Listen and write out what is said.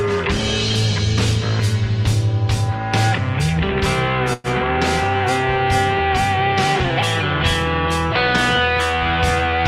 (no speech)